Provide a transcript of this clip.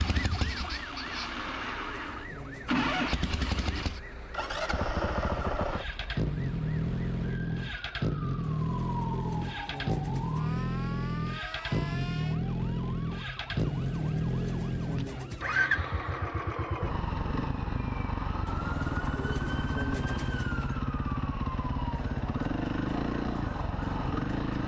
(no speech)